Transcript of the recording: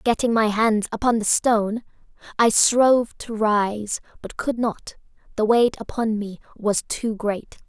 Getting my hands upon the stone, I strove to rise, but could not. The weight upon me was too great.